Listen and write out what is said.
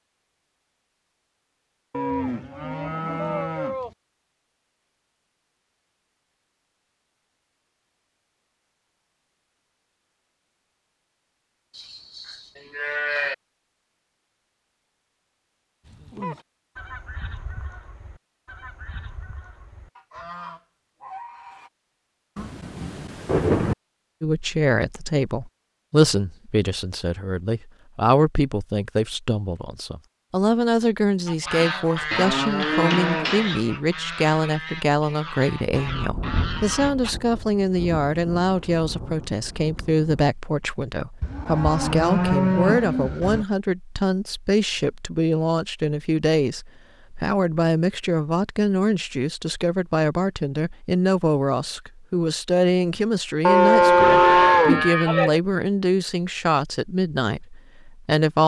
To a chair at the table. "Listen," Peterson said hurriedly. "Our people think they've stumbled on something." 11 other Guernseys gave forth gushing, foaming, creamy, rich gallon after gallon of grade A milk. The sound of scuffling in the yard and loud yells of protest came through the back porch window. From Moscow came word of a 100-ton spaceship to be launched in a few days, powered by a mixture of vodka and orange juice discovered by a bartender in Novorossiysk, who was studying chemistry in night school, be given labor-inducing shots at midnight, and if all